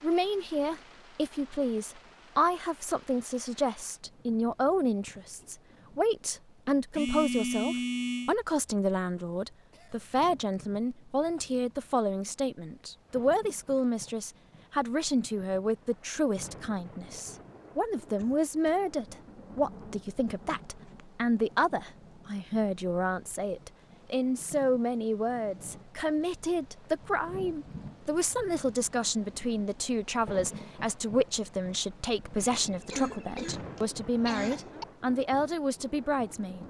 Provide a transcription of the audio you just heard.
Remain here, if you please. I have something to suggest in your own interests. Wait and compose yourself. On accosting the landlord, the fair gentleman volunteered the following statement. The worthy schoolmistress had written to her with the truest kindness. One of them was murdered. What do you think of that? And the other, I heard your aunt say it, in so many words, committed the crime. There was some little discussion between the two travellers as to which of them should take possession of the truckle bed. Was to be married, and the elder was to be bridesmaid.